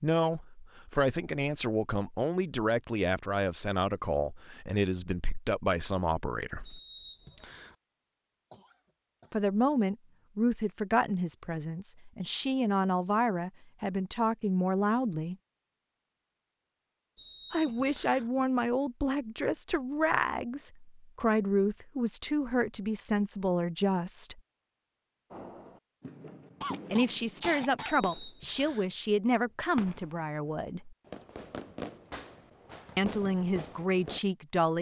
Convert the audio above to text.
No, for I think an answer will come only directly after I have sent out a call and it has been picked up by some operator. For the moment, Ruth had forgotten his presence, and she and Aunt Elvira had been talking more loudly. "I wish I'd worn my old black dress to rags," cried Ruth, who was too hurt to be sensible or just. "And if she stirs up trouble, she'll wish she had never come to Briarwood." Mantling his gray cheek dully,